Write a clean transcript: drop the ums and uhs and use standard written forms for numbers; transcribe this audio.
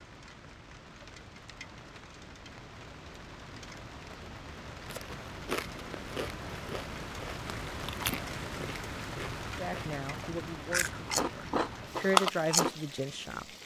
Back now, it will be worth it. Sure to drive into the gym shop.